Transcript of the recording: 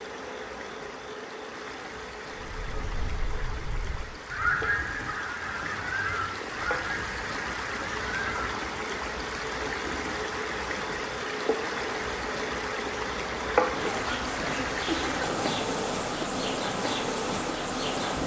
(no speech)